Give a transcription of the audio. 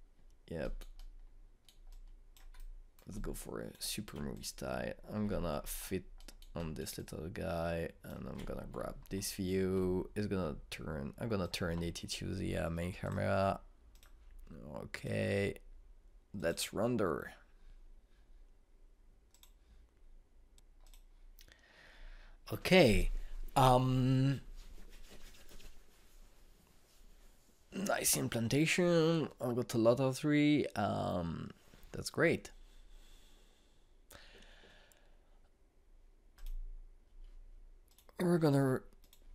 Yep. Let's go for a super movie style. I'm gonna fit on this little guy, and I'm gonna grab this view. I'm gonna turn it to the main camera. Okay, let's render. Okay, nice implantation. I got a lot of 3. That's great. We're gonna